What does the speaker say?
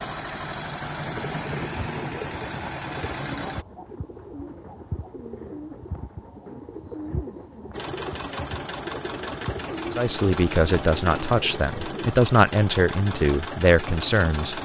Precisely because it does not touch them. It does not enter into their concerns.